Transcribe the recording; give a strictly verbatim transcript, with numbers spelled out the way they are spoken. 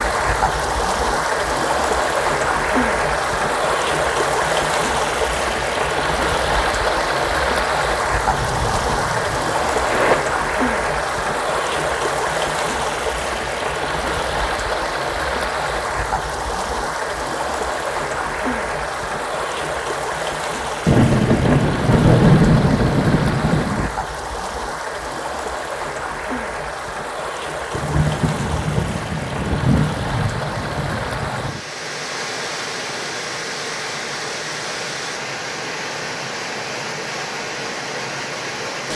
(no speech)